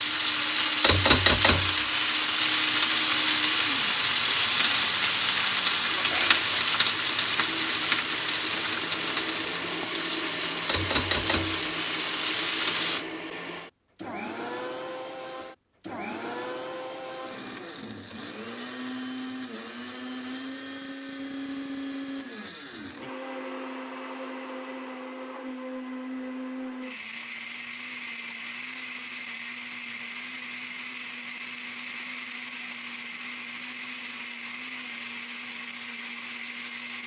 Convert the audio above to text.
(no speech)